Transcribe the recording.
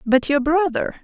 But your brother,